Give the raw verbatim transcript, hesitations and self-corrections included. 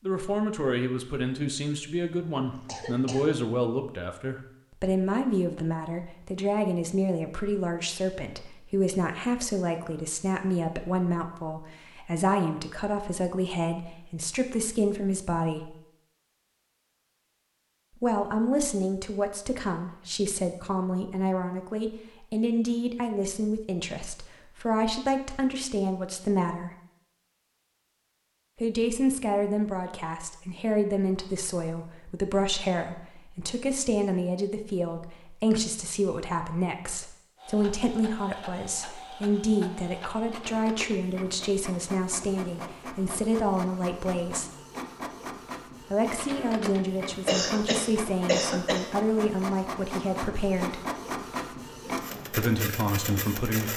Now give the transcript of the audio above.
The reformatory he was put into seems to be a good one, and the boys are well looked after. But in my view of the matter, the dragon is merely a pretty large serpent, who is not half so likely to snap me up at one mouthful as I am to cut off his ugly head and strip the skin from his body. Well, I'm listening to what's to come, she said calmly and ironically, and indeed I listen with interest, for I should like to understand what's the matter. So Jason scattered them broadcast and harried them into the soil with a brush harrow, and took his stand on the edge of the field, anxious to see what would happen next. So intently hot it was, indeed, that it caught a dry tree under which Jason was now standing, and set it all in a light blaze. Alexei Alexandrovich was unconsciously saying something utterly unlike what he had prepared. The Vinton promised him from putting